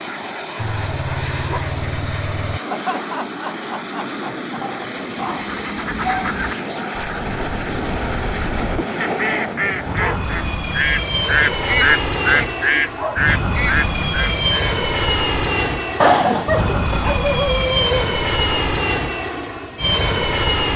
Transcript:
(no speech)